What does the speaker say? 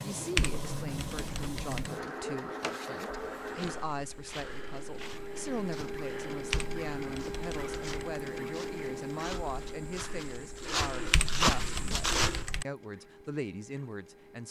You see, exclaimed Bertram jauntily to Arkwright, whose eyes were slightly puzzled. Cyril never plays unless the piano and the pedals and the weather and your ears and my watch and his fingers are just right. Outwards, the ladies inwards, and